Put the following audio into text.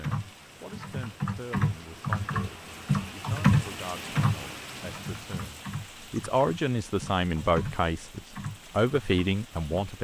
What is termed purling with songbirds is known as regards as the term. Its origin is the same in both cases: overfeeding and want of